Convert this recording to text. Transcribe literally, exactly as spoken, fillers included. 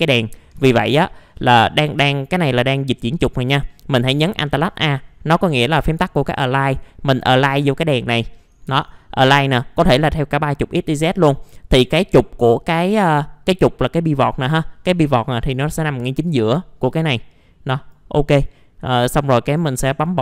cái đèn. Vì vậy á là đang đang cái này là đang dịch chuyển trục này nha. Mình hãy nhấn Alt Tab A, nó có nghĩa là phím tắt của cái align. Mình align vô cái đèn này. Đó, align nè, có thể là theo cả ba trục X Y Z luôn. Thì cái trục của cái uh, cái trục là cái pivot nè ha. Cái pivot nè thì nó sẽ nằm ngay chính giữa của cái này. Đó, ok. Uh, xong rồi cái mình sẽ bấm